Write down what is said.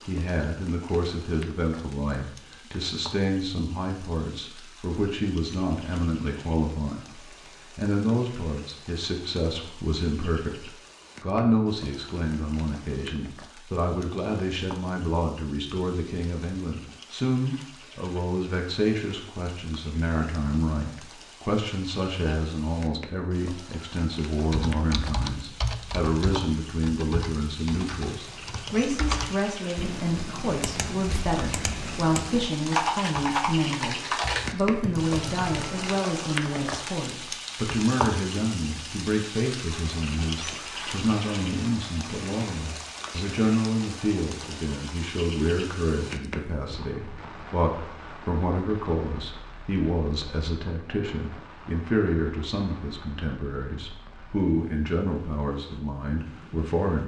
he had in the course of his eventful life to sustain some high parts for which he was not eminently qualified. And in those parts his success was imperfect. God knows, he exclaimed on one occasion, that I would gladly shed my blood to restore the King of England. Soon arose vexatious questions of maritime right, questions such as in almost every extensive war of modern times have arisen between belligerents and neutrals. Racist wrestling and quoits were better, while fishing was highly commendable, both in the way of diet as well as in the way of sport. But to murder his enemy, to break faith with his enemies, was not only innocent but laudable. As a general in the field, again, he showed rare courage and capacity, but, from whatever cause, he was, as a tactician, inferior to some of his contemporaries, who, in general powers of mind, were far